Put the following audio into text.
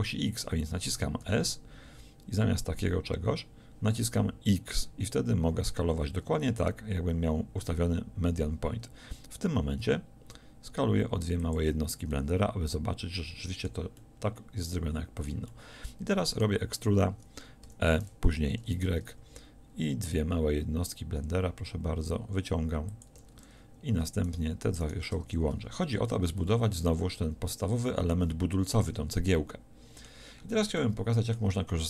osi X, a więc naciskam S i zamiast takiego czegoś naciskam X i wtedy mogę skalować dokładnie tak, jakbym miał ustawiony median point. W tym momencie skaluję o 2 małe jednostki Blendera, aby zobaczyć, że rzeczywiście to tak jest zrobione, jak powinno. I teraz robię ekstruda E, później Y i 2 małe jednostki Blendera, proszę bardzo, wyciągam i następnie te 2 wierzchołki łączę. Chodzi o to, aby zbudować znowuż ten podstawowy element budulcowy, tą cegiełkę. I teraz chciałem pokazać, jak można korzystać